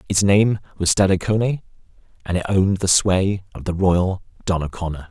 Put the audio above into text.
Its name was Stadacone, and it owned the sway of the royal Donnacona.